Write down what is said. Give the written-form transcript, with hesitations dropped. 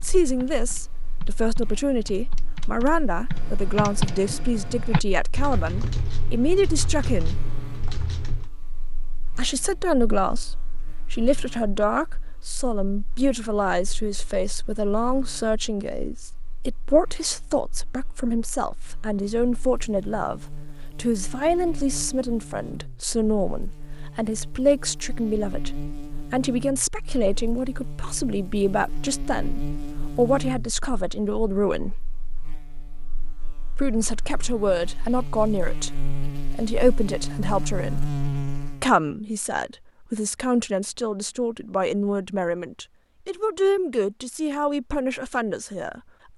Seizing this, the first opportunity, Miranda, with a glance of displeased dignity at Caliban, immediately struck in. As she set down the glass, she lifted her dark, solemn, beautiful eyes to his face with a long, searching gaze. It brought his thoughts back from himself and his own fortunate love to his violently smitten friend, Sir Norman, and his plague-stricken beloved, and he began speculating what he could possibly be about just then, or what he had discovered in the old ruin. Prudence had kept her word and not gone near it, and he opened it and helped her in. "Come," he said, with his countenance still distorted by inward merriment. "It will do him good to see how we punish offenders here.